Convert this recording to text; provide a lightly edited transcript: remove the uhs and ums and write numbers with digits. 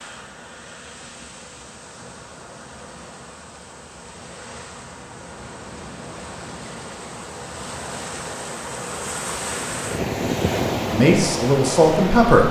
Mace, a little salt and pepper.